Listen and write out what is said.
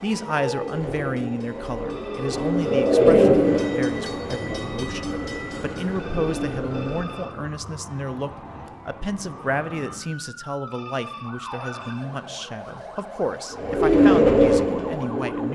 These eyes are unvarying in their color. It is only the expression that varies with every emotion. But in repose they have a mournful earnestness in their look, a pensive gravity that seems to tell of a life in which there has been much shadow. Of course, if I found the music in any way